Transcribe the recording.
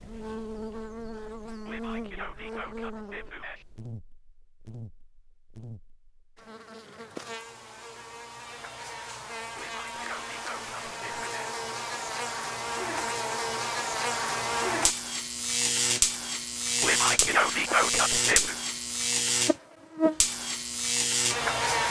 (no speech)